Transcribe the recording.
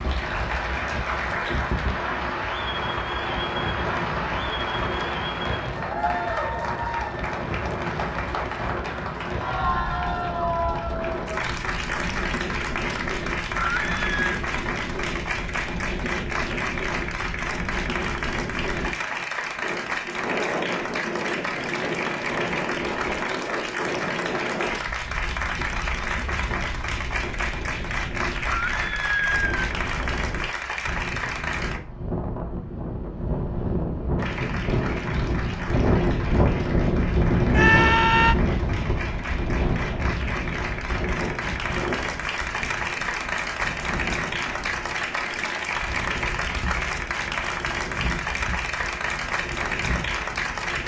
(no speech)